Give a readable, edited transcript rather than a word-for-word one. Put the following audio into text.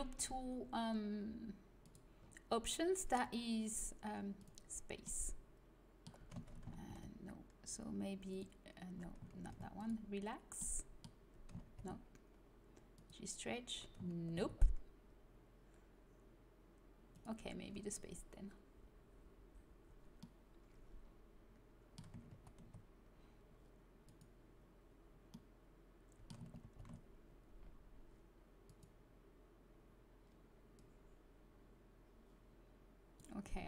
two options, that is space. No, so maybe no, not that one. Relax. No. G-stretch. Nope. Okay, maybe the space then. Okay,